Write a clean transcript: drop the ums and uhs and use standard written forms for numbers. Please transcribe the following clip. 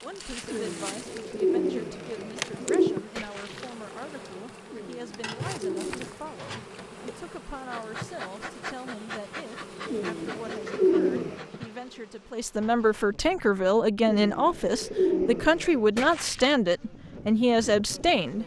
One piece of advice which we ventured to give Mr. Gresham in our former article, he has been wise enough to follow. We took upon ourselves to tell him that if, after what has occurred, he ventured to place the member for Tankerville again in office, the country would not stand it, and he has abstained.